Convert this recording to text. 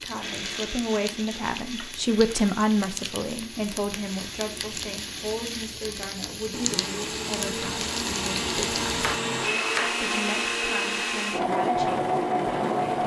Caught him slipping away from the cabin. She whipped him unmercifully and told him what dreadful thing old Mr. Darnell would do all the time. But the next time he had a chance.